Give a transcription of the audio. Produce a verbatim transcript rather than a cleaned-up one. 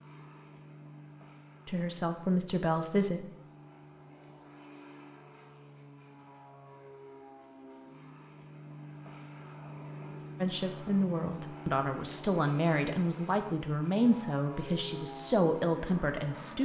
to herself for Mister Bell's visit. Friendship in the world. Her daughter was still unmarried and was likely to remain so because she was so ill-tempered and stupid.